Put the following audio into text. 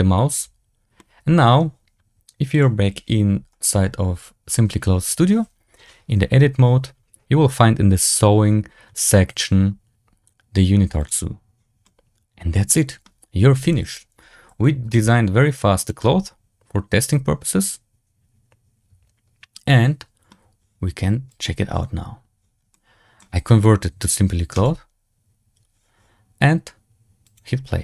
the mouse. And now, if you're back inside of SimplyCloud Studio, in the edit mode, you will find in the sewing section the Unitard Zoo. And that's it. You're finished. We designed very fast the cloth for testing purposes. And we can check it out now. I converted to SimplyCloud and hit play.